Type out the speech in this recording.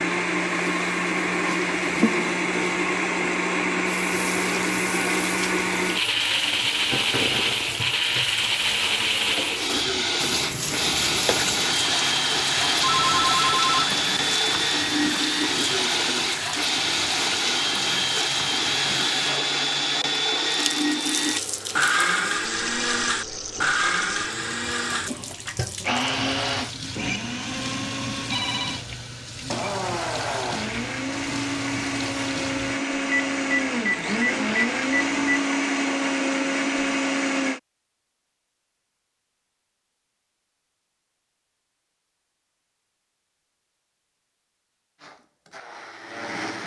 (no speech)